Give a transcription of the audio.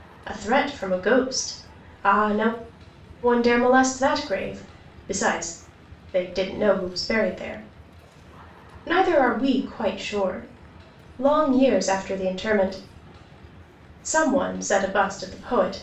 A threat from a ghost? Ah, no. One dare molest that grave. Besides, they didn't know who was buried there. Neither are we quite sure. Long years after the interment, someone set a bust of the poet